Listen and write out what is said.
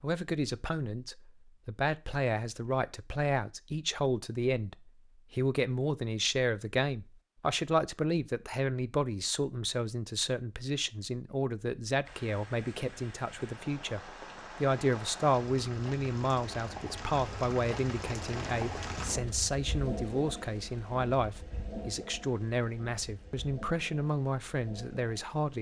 However good his opponent, the bad player has the right to play out each hole to the end. He will get more than his share of the game. I should like to believe that the heavenly bodies sort themselves into certain positions in order that Zadkiel may be kept in touch with the future. The idea of a star whizzing a million miles out of its path by way of indicating a sensational divorce case in high life is extraordinarily massive. There's an impression among my friends that there is hardly